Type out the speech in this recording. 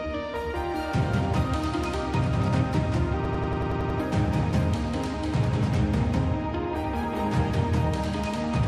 (no speech)